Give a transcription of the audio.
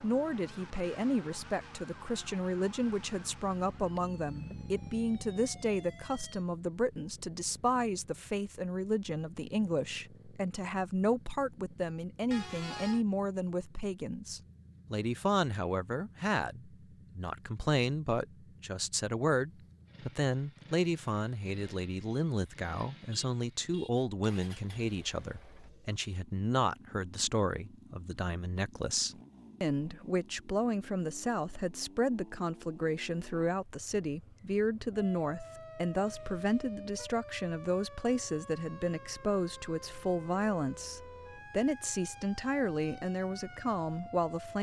Nor did he pay any respect to the Christian religion which had sprung up among them, it being to this day the custom of the Britons to despise the faith and religion of the English, and to have no part with them in anything any more than with pagans. Lady Fawn, however, had not complained, but just said a word. But then Lady Fawn hated Lady Linlithgow as only two old women can hate each other, and she had not heard the story of the diamond necklace. Wind, which, blowing from the south, had spread the conflagration throughout the city, veered to the north, and thus prevented the destruction of those places that had been exposed to its full violence. Then it ceased entirely, and there was a calm, while the flames